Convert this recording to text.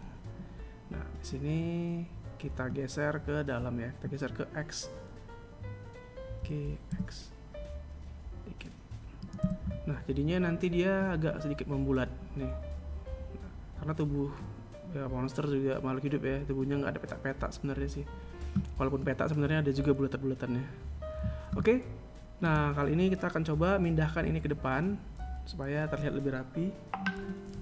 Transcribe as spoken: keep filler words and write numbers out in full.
Nah, di sini kita geser ke dalam ya. Kita geser ke X. Oke, X. Dikit. Nah, jadinya nanti dia agak sedikit membulat nih. Nah, karena tubuh ya, monster juga makhluk hidup ya, tubuhnya nggak ada petak-petak sebenarnya sih. Walaupun petak sebenarnya ada juga bulatan-bulatannya. Oke. Nah, kali ini kita akan coba mindahkan ini ke depan supaya terlihat lebih rapi.